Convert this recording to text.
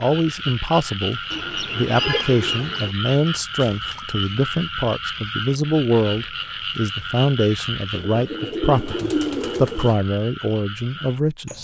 always impossible, the application of man's strength to the different parts of the visible world is the foundation of the right of property, the primary origin of riches.